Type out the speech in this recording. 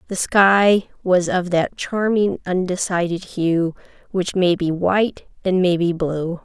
The sky was of that charming undecided hue which may be white and may be blue.